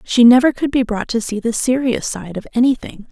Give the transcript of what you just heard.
She never could be brought to see the serious side of anything.